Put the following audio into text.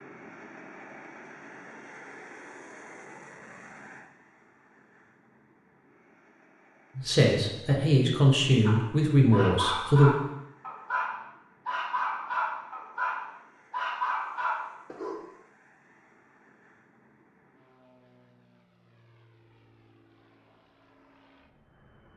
Says that he is consumed with remorse for the